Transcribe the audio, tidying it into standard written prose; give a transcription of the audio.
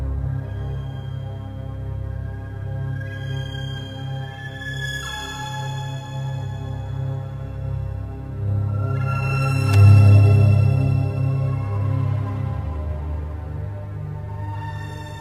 (no speech)